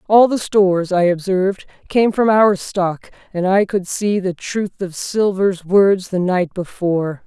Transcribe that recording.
All the stores, I observed, came from our stock, and I could see the truth of Silver's words the night before.